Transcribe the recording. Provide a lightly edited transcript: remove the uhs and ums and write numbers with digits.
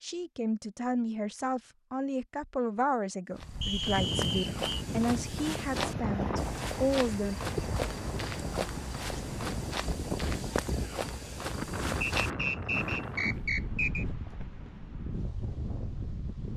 She came to tell me herself only a couple of hours ago, replied Sudhir, and as he had spent all the...